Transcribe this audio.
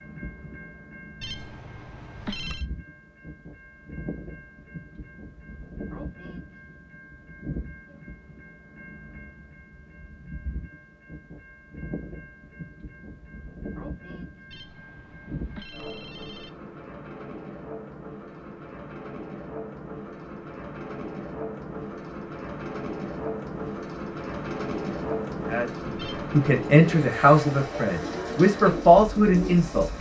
I think I think Bad who can enter the house of a friend, whisper falsehood and insult,